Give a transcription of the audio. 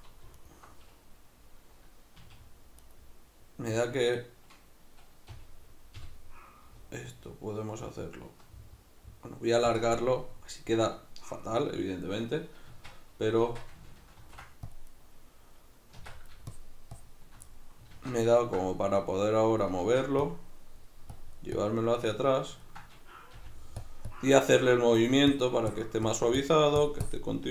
Me da que esto podemos hacerlo. Bueno, voy a alargarlo, así queda fatal, evidentemente, pero me da como para poder ahora moverlo, llevármelo hacia atrás y hacerle el movimiento para que esté más suavizado, que esté continuo.